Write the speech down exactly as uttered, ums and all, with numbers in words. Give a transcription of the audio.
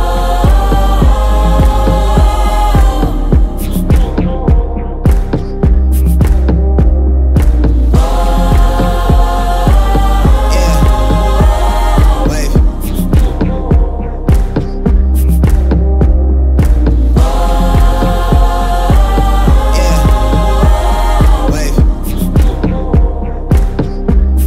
(no speech)